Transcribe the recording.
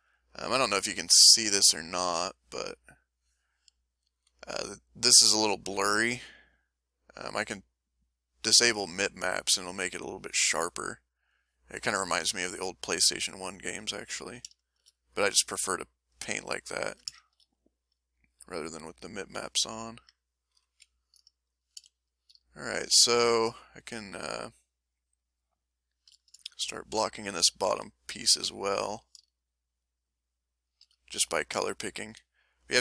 I don't know if you can see this or not, but this is a little blurry. I can disable MIP maps and it'll make it a little bit sharper. It kind of reminds me of the old PlayStation 1 games, actually. But I just prefer to paint like that rather than with the MIP maps on. Alright, so I can start blocking in this bottom piece as well, just by color picking.